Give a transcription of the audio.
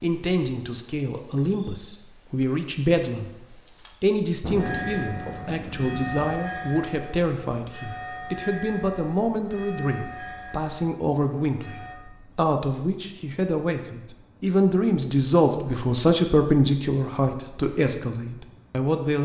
Intending to scale Olympus, we reach Bedlam. Any distinct feeling of actual desire would have terrified him. It had been but a momentary dream, passing over Gwynplaine, out of which he had awakened. Even dreams dissolved before such a perpendicular height to escalade. By what they